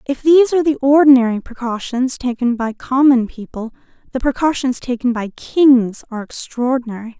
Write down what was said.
If these are the ordinary precautions taken by common people, the precautions taken by kings are extraordinary.